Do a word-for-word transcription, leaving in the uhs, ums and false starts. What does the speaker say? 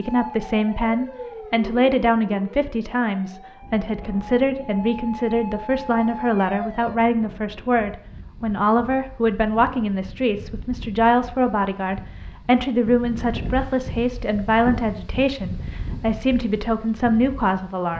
taken up the same pen, and laid it down again fifty times, and had considered and reconsidered the first line of her letter without writing the first word, when Oliver, who had been walking in the streets with Mister Giles for a bodyguard, entered the room in such breathless haste and violent agitation as seemed to betoken some new cause of alarm.